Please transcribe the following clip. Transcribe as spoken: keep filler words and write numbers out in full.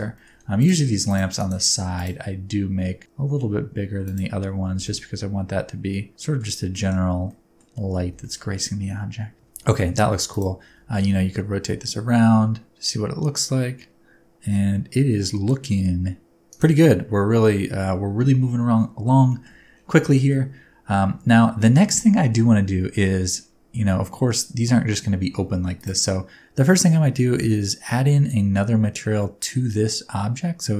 Um, usually these lamps on the side I do make a little bit bigger than the other ones just because I want that to be sort of just a general light that's gracing the object. Okay, that looks cool. Uh, you know, you could rotate this around to see what it looks like, and it is looking pretty good. We're really uh, we're really moving around along quickly here. Um, now, the next thing I do want to do is, you know, of course, these aren't just going to be open like this. So the first thing I might do is add in another material to this object. So